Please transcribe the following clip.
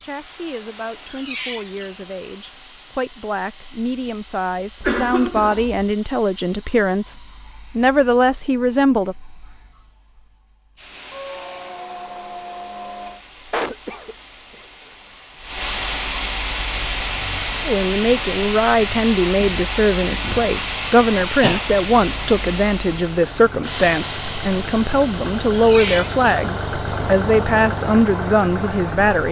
Chasky is about 24 years of age, quite black, medium size, sound body, and intelligent appearance. Nevertheless, he resembled a In the making, rye can be made to serve in its place. Governor Prince at once took advantage of this circumstance and compelled them to lower their flags as they passed under the guns of his battery.